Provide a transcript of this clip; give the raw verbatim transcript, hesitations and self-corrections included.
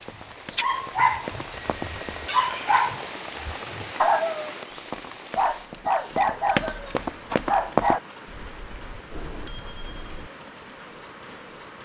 (no speech)